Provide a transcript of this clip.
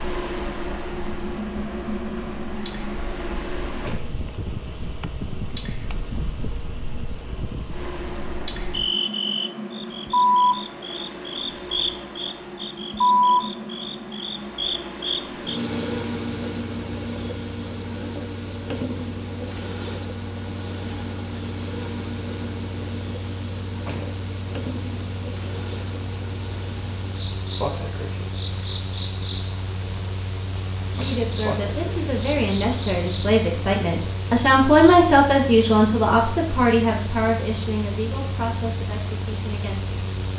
You'd observe that this is a very unnecessary display of excitement. I shall employ myself as usual until the opposite party have the power of issuing a legal process of execution against me.